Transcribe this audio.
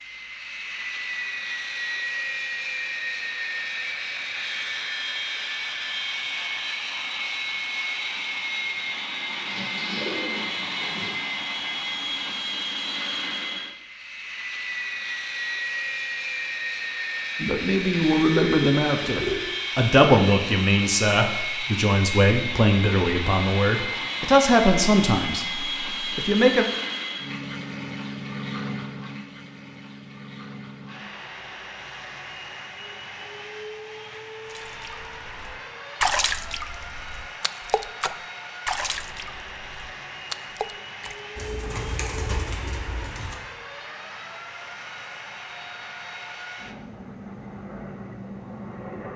But maybe you will remember them after. A double look, you mean, sir, rejoins Wig, playing bitterly upon the word. It does happen sometimes. If you make it...